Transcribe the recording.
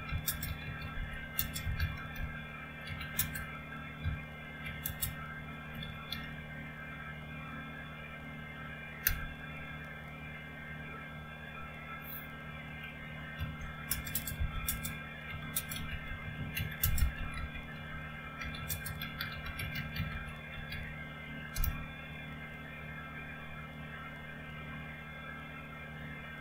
(no speech)